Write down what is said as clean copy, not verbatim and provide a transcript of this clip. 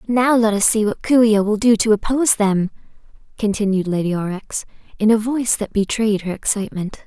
Now let us see what Kuya will do to oppose them," continued Lady RX, in a voice that betrayed her excitement.